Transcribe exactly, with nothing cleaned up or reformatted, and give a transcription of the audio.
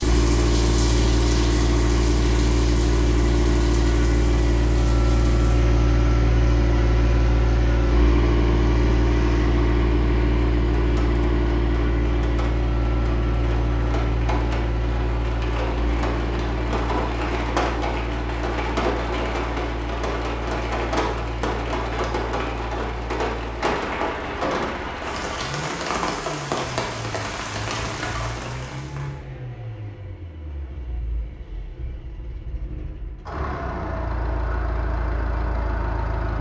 (no speech)